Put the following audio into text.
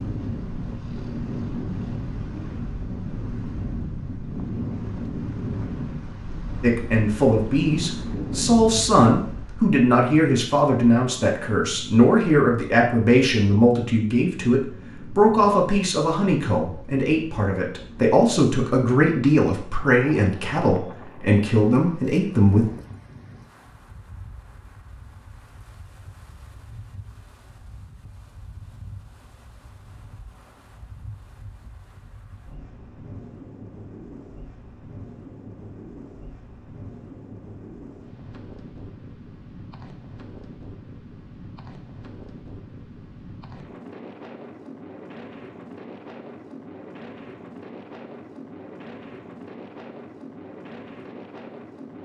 Thick and full of bees, Saul's son, who did not hear his father denounce that curse, nor hear of the approbation the multitude gave to it, broke off a piece of a honeycomb and ate part of it. They also took a great deal of prey and cattle, and killed them and ate them with